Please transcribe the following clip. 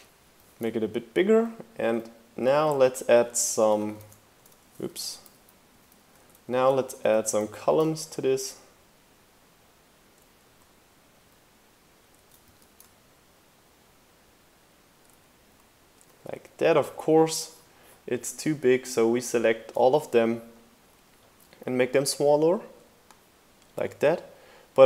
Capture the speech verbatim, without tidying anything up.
Make it a bit bigger, and now let's add some, oops, now let's add some columns to this. Like that. Of course, it's too big, so we select all of them and make them smaller, like that.